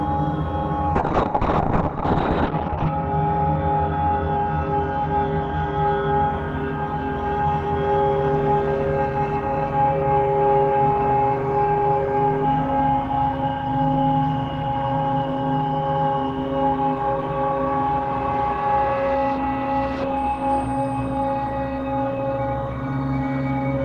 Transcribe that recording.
(no speech)